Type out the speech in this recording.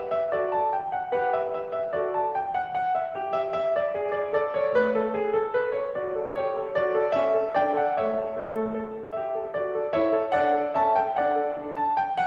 (no speech)